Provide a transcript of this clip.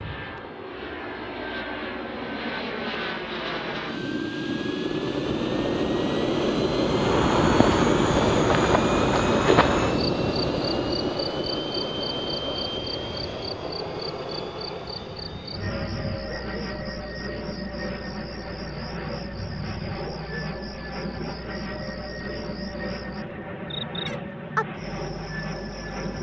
(no speech)